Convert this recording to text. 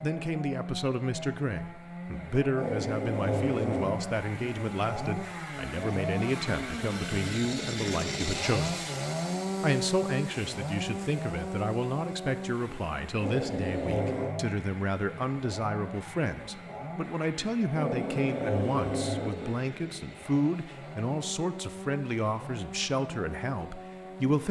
Then came the episode of Mr. Gray. Bitter as have been my feelings whilst that engagement lasted, I never made any attempt to come between you and the life you had chosen. I am so anxious that you should think of it that I will not expect your reply till this day week. Consider them rather undesirable friends, but when I tell you how they came at once with blankets and food and all sorts of friendly offers of shelter and help, you will think